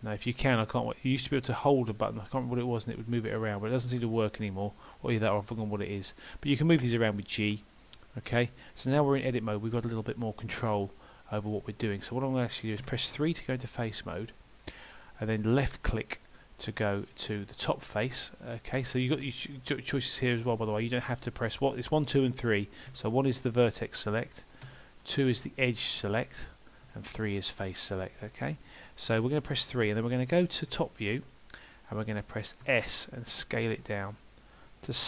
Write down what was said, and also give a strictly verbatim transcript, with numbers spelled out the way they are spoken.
Now if you can, I can't wait. You used to be able to hold a button, I can't remember what it was, and it would move it around, but it doesn't seem to work anymore, or either I've forgotten what it is. But you can move these around with G. Okay, so now we're in edit mode, we've got a little bit more control over what we're doing. So what I'm going to actually do is press three to go into face mode, and then left click to go to the top face. Okay, so you've got your ch choices here as well, by the way. You don't have to press what, it's one, two and three. So one is the vertex select, two is the edge select, and three is face select. Okay, so we're going to press three, and then we're going to go to top view, and we're going to press S and scale it down to